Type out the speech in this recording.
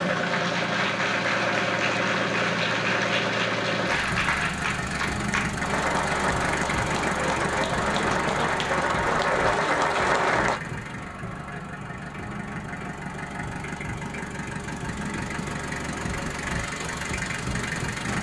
(no speech)